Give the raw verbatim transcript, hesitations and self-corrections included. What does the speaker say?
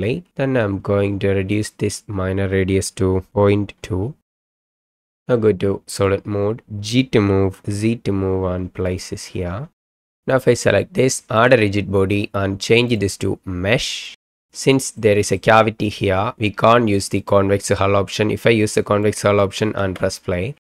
Then I'm going to reduce this minor radius to zero point two. Now go to solid mode, G to move, Z to move and places here. Now if I select this, add a rigid body and change this to mesh. Since there is a cavity here, we can't use the convex hull option. If I use the convex hull option and press play,